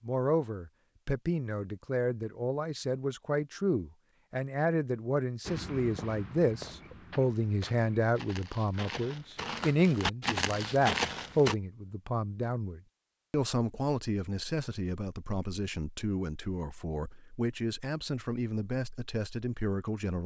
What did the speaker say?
Moreover, Peppino declared that all I said was quite true, and added that what in Sicily is like this, holding his hand out with the palm upwards, in England is like that, holding it with the palm downward. Still some quality of necessity about the proposition 2 and 2 are 4, which is absent from even the best attested empirical generalization.